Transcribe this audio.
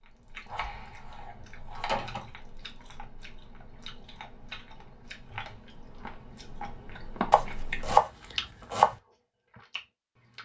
(no speech)